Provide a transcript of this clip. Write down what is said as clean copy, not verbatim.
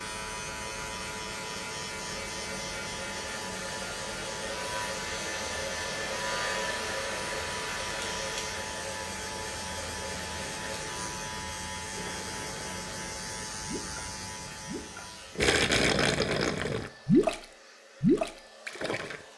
(no speech)